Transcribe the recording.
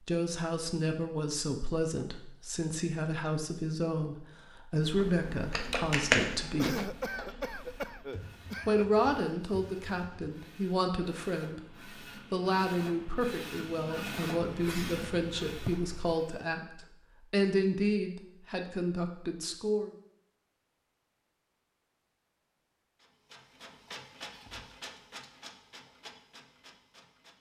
Joe's house never was so pleasant since he had a house of his own, as Rebecca caused it to be. When Rawdon told the captain he wanted a friend, the latter knew perfectly well on what duty of friendship he was called to act, and indeed had conducted score.